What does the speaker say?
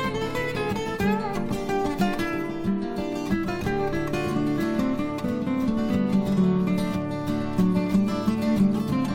(no speech)